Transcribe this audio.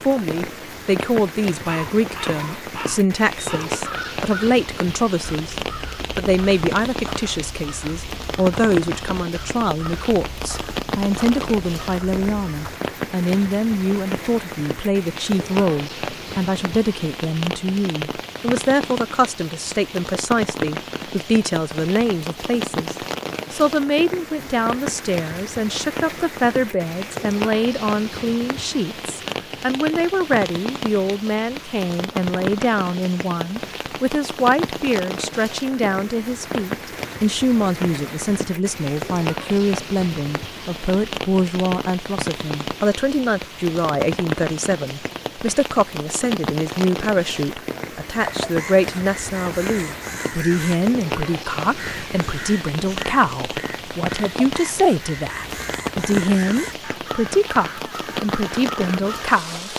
Formerly, they called these by a Greek term, syntaxes, but of late controversies, but they may be either fictitious cases or those which come under trial in the courts. I intend to call them Kreisleriana, and in them you and a thought of you play the chief role, and I shall dedicate them to you. It was therefore the custom to state them precisely, with details of the names of places. So the maiden went down the stairs and shook up the feather beds and laid on clean sheets. And when they were ready, the old man came and lay down in one, with his white beard stretching down to his feet. In Schumann's music, the sensitive listener will find a curious blending of poet, bourgeois, and philosopher. On the 29th of July, 1837, Mr. Cocking ascended in his new parachute, attached to the great Nassau balloon. Pretty hen and pretty cock and pretty brindled cow. What have you to say to that? Pretty hen, pretty cock, and pretty brindled cow.